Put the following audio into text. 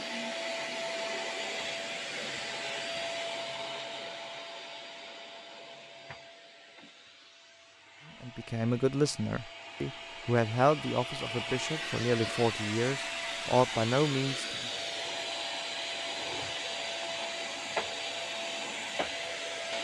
and became a good listener, who had held the office of a bishop for nearly 40 years, ought by no means to be